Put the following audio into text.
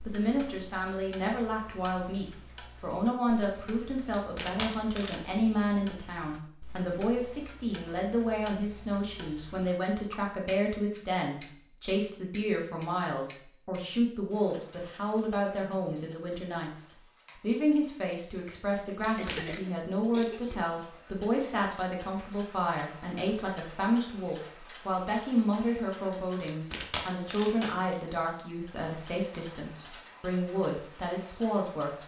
But the minister's family never lacked wild meat, for Onawandah proved himself a better hunter than any man in the town, and the boy of 16 led the way on his snowshoes when they went to track a bear to its den, chase the deer for miles, or shoot the wolves that howled about their homes in the winter nights. Leaving his face to express the gratitude he had no words to tell, the boy sat by the comfortable fire and ate like a famished wolf, while Becky muttered her forebodings and the children eyed the dark youth at a safe distance, bring wood, that is squaw's work,